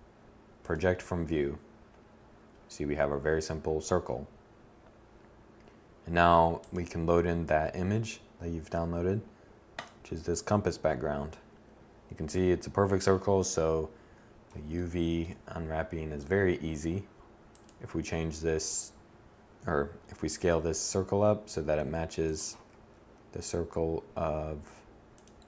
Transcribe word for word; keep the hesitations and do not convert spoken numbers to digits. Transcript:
project from view. See, we have a very simple circle. And now we can load in that image that you've downloaded, which is this compass background. You can see it's a perfect circle, so the U V unwrapping is very easy. If we change this, or if we scale this circle up so that it matches the circle of